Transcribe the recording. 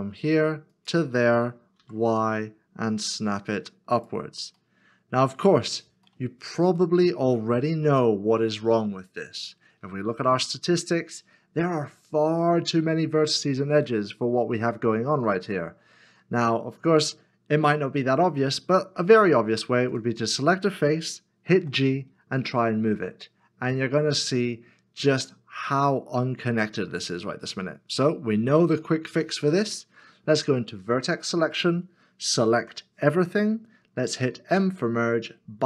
from here to there, Y, and snap it upwards. Now, of course, you probably already know what is wrong with this. If we look at our statistics, there are far too many vertices and edges for what we have going on right here. Now, of course, it might not be that obvious, but a very obvious way would be to select a face, hit G, and try and move it. And you're going to see just how unconnected this is right this minute. So we know the quick fix for this. Let's go into vertex selection, select everything. Let's hit M for merge.